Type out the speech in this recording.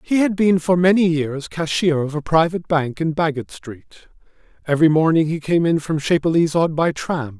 He had been for many years cashier of a private bank in Baggot Street. Every morning he came in from Chapelizod by tram,